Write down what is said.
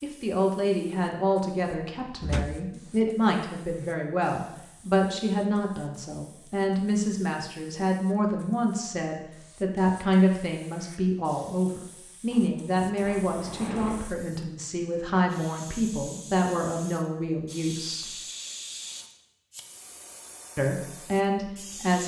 If the old lady had altogether kept Mary, it might have been very well, but she had not done so, and Mrs. Masters had more than once said that that kind of thing must be all over, meaning that Mary was to drop her intimacy with high-born people that were of no real use. And as